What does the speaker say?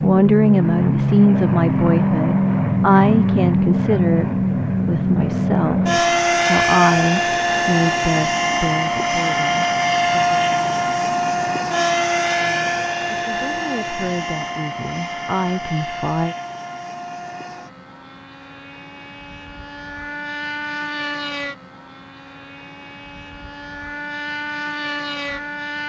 Wandering among the scenes of my boyhood, I can consider with myself how I may best bear the burden of their life. If the wedding occurred that evening, I confide